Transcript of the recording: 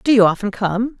Do you often come?